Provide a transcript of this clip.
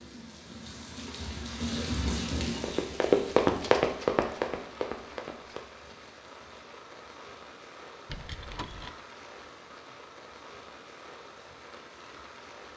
(no speech)